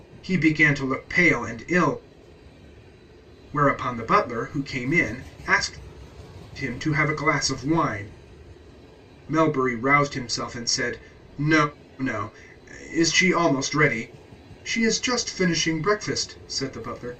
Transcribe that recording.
He began to look pale and ill. Whereupon the butler, who came in, asked him to have a glass of wine. Melbury roused himself and said, "No. Is she almost ready?" "She is just finishing breakfast," said the butler.